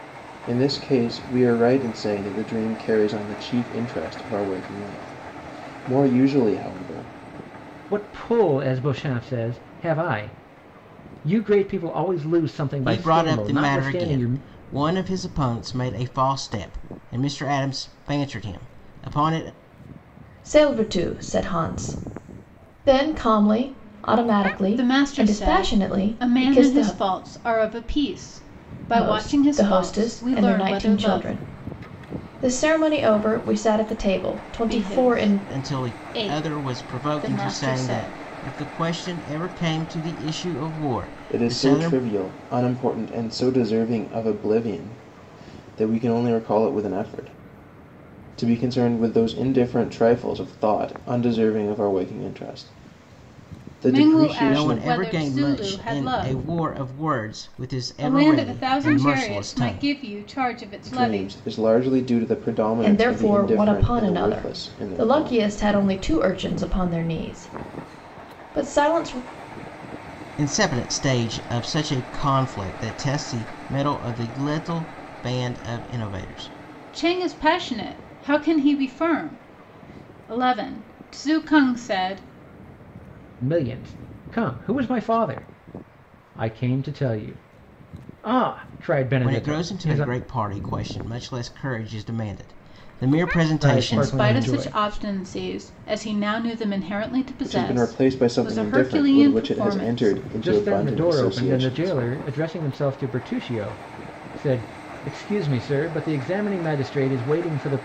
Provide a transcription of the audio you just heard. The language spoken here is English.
In this case, we are right in saying that the dream carries on the chief interest of our waking life. More usually, however, what pull, as Beauchamp says, have I? You great people always lose something by scandal. He brought up the matter again. One of his opponents made a false step, and Mr. Adams answered him. Upon it, "Sællvertu," said Hans. Then calmly, automatically, the master and dispassionately, said, "A man and his faults are of a piece. By watching his faults, we learn whether children." The ceremony over, we sat at the table, 24 in until the other was provoked into saying that if the question ever came to the issue of war, it is so trivial, unimportant, and so deserving of oblivion that we can only recall it with an effort. To be concerned with those indifferent trifles of thought, undeserving of our waking interest. The depreciation no one ever gained much in a war of words with his ever-ready and merciless tongue. Might give you charge of its dreams is largely due to the predominance and therefore of the one upon another. The luckiest had only 2 urchins upon their knees. But silence. Incipient stage of such a conflict that tests the mettle of the little band of innovators. Chang is passionate. How can he be firm? 11. Tzu Kung said, "Millions. Come, who was my father?" "I came to tell you." "Ah!" cried Benedetto. When it grows into a great party question, much less courage is demanded. The mere presentation, in spite of such obstinacies as he now knew them inherently to possess, has been replaced by something indifferent with which it has entered into abundant association. Just then the door opened, and the jailer, addressing himself to Bertuccio, said, "Excuse me, sir, but the examining magistrate is waiting for the